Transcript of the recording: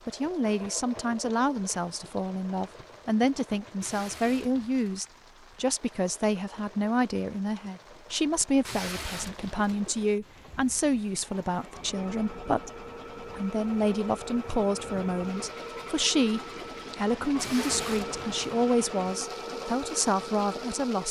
But young ladies sometimes allow themselves to fall in love, and then to think themselves very ill-used, just because they have had no idea in their head. She must be a very pleasant companion to you, and so useful about the children, but... And then Lady Lufton paused for a moment, for she, eloquent and discreet as she always was, felt herself rather at a loss